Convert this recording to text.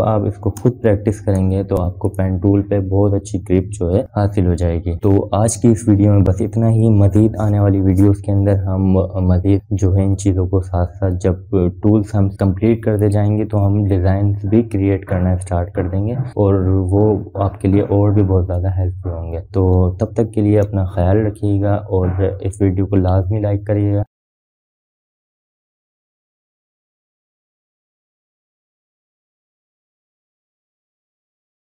आप इसको खुद प्रैक्टिस करेंगे तो आपको पेन टूल पे बहुत अच्छी ग्रिप जो है हासिल हो जाएगी। तो आज की इस वीडियो में बस इतना ही। मजीद आने वाली वीडियोस के अंदर हम मजीद जो है इन चीज़ों को साथ साथ जब टूल्स हम कंप्लीट करते जाएंगे तो हम डिज़ाइन भी क्रिएट करना स्टार्ट कर देंगे और वो आपके लिए और भी बहुत ज़्यादा हेल्पफुल होंगे। तो तब तक के लिए अपना ख्याल रखिएगा और इस वीडियो को लाजमी लाइक करिएगा।